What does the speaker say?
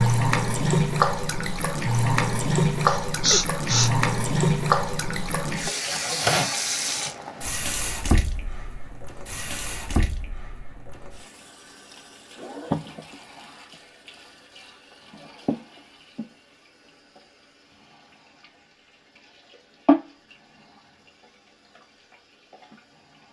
(no speech)